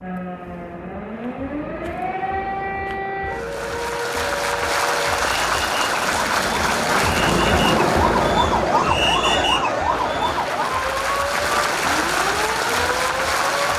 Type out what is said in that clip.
(no speech)